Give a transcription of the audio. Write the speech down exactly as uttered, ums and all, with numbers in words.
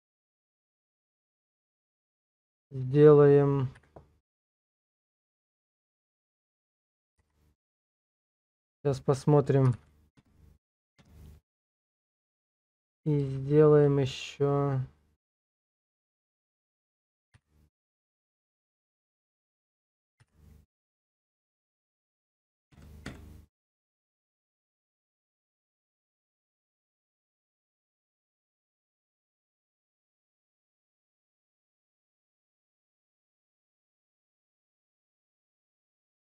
Сделаем сейчас посмотрим и сделаем еще